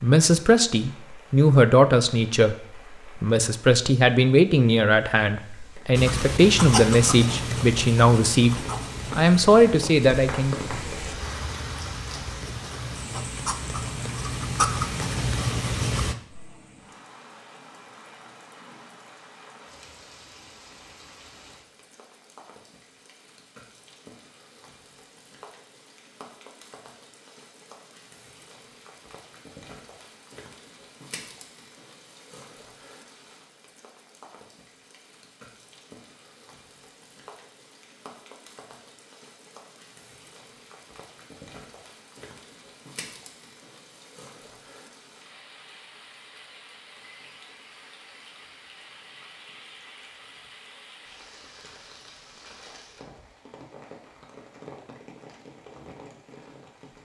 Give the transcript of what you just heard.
Mrs. Presty knew her daughter's nature. Mrs. Presty had been waiting near at hand, in expectation of the message which she now received. "I am sorry to say that I can go."